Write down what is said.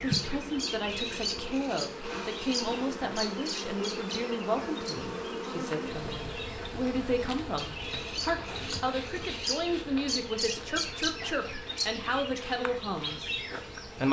There's presents that I took such care of, that came almost at my wish, and which were dearly welcome to me," she said, trembling. "Where did they come from?" "Hark! How the cricket joins the music with its chirp, chirp, chirp, and how the kettle hums!"